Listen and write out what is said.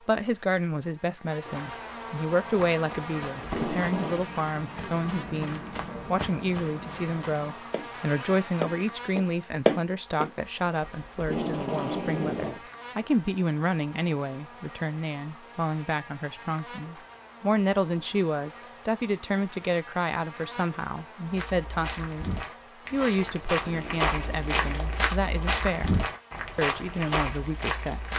But his garden was his best medicine, and he worked away like a beaver, preparing his little farm, sowing his beans, watching eagerly to see them grow, and rejoicing over each green leaf and slender stalk that shot up and flourished in the warm spring weather. "I can beat you in running, anyway," returned Nan, falling back on her strong thing. More nettled than she was, Stuffy determined to get a cry out of her somehow, and he said tauntingly, "You are used to poking your hands into everything, so that isn't fair. Urge even among the weaker sex."